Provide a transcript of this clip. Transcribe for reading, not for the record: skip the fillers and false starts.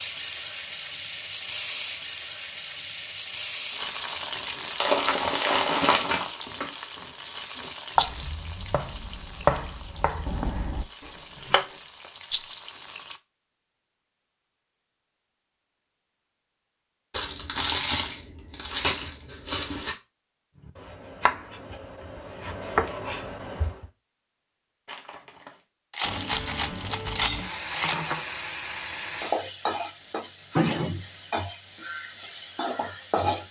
(no speech)